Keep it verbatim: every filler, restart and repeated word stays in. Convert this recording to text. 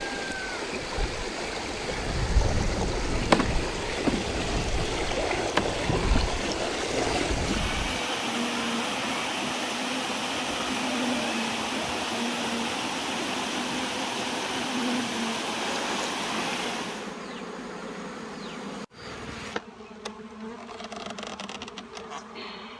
(no speech)